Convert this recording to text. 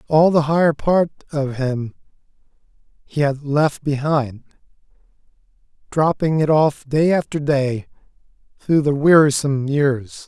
All the higher part of him he had left behind, dropping it off day after day through the wearisome years.